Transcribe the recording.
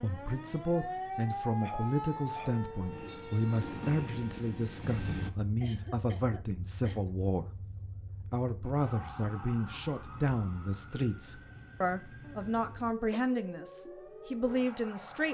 on principle and from a political standpoint, we must urgently discuss a means of averting civil war. Our brothers are being shot down in the streets. Of not comprehending this, he believed in the straight